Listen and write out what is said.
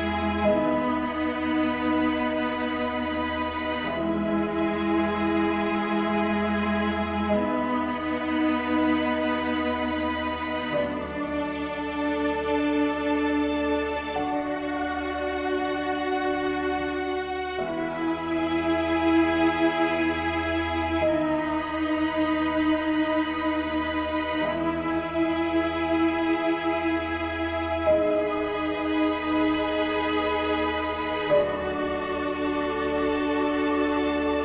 (no speech)